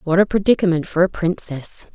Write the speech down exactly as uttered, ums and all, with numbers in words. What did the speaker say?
What a predicament for a princess.